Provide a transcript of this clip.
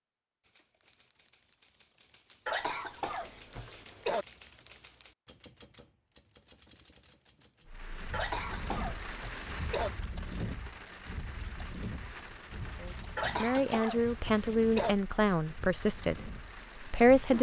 Mary Andrew, Pantaloon and Clown persisted. Paris had